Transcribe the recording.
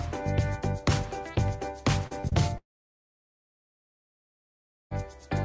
(no speech)